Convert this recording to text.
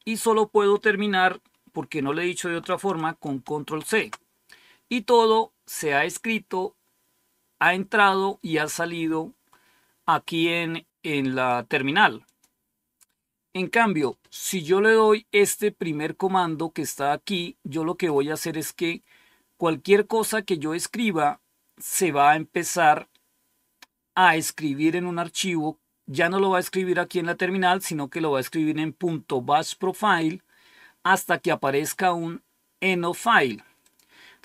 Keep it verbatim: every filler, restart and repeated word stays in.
y solo puedo terminar, porque no lo he dicho de otra forma, con control C. Y todo se ha escrito, ha entrado y ha salido aquí en, en la terminal. En cambio, si yo le doy este primer comando que está aquí, yo lo que voy a hacer es que cualquier cosa que yo escriba se va a empezar a escribir en un archivo. Ya no lo va a escribir aquí en la terminal, sino que lo va a escribir en .bash profile hasta que aparezca un end of file.